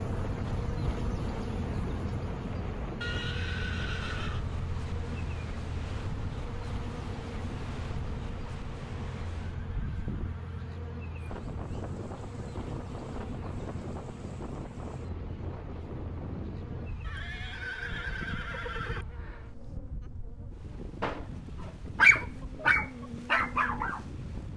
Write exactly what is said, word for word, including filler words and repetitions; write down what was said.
(no speech)